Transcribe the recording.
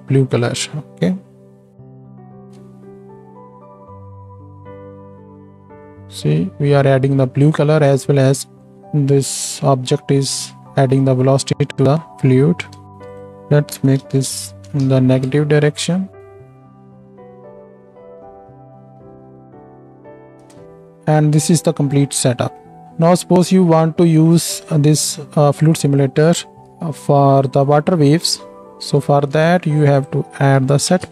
blue color. Okay, see, we are adding the blue color as well as this object is adding the velocity to the fluid. Let's make this in the negative direction. And this is the complete setup. Now suppose you want to use this fluid simulator for the water waves. So for that you have to add the set